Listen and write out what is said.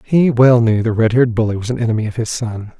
He well knew the red-haired bully was an enemy of his son.